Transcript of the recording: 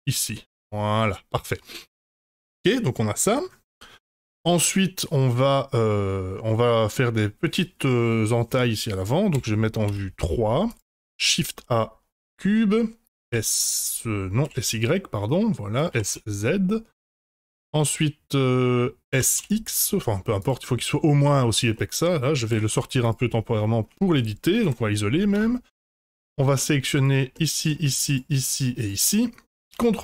ici. Voilà, parfait. Ok, donc on a ça. Ensuite, on va faire des petites entailles ici à l'avant. Donc je vais mettre en vue 3. Shift A, cube. SY, pardon, voilà, SZ. Ensuite, SX, enfin peu importe, il faut qu'il soit au moins aussi épais que ça. Là, je vais le sortir un peu temporairement pour l'éditer, donc on va isoler même. On va sélectionner ici, ici, ici et ici. CTRL